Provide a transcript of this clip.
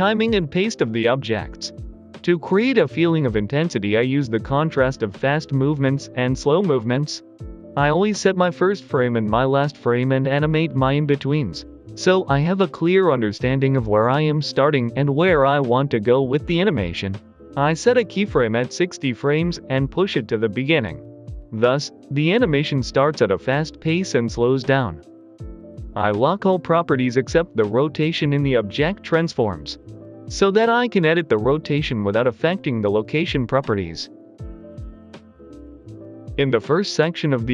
Timing and pace of the objects. To create a feeling of intensity, I use the contrast of fast movements and slow movements. I always set my first frame and my last frame and animate my in-betweens, so I have a clear understanding of where I am starting and where I want to go with the animation. I set a keyframe at 60 frames and push it to the beginning. Thus, the animation starts at a fast pace and slows down. I lock all properties except the rotation in the object transforms, so that I can edit the rotation without affecting the location properties. In the first section of the